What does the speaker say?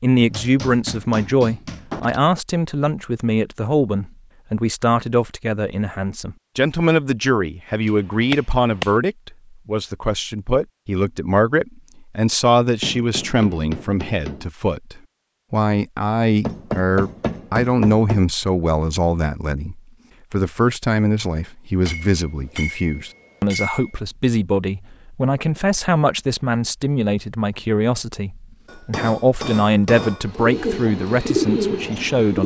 In the exuberance of my joy, I asked him to lunch with me at the Holborn, and we started off together in a hansom. "Gentlemen of the jury, have you agreed upon a verdict?" was the question put. He looked at Margaret and saw that she was trembling from head to foot. "Why, I don't know him so well as all that, Letty." For the first time in his life, he was visibly confused. As a hopeless busybody, when I confess how much this man stimulated my curiosity, and how often I endeavoured to break through the reticence which he showed on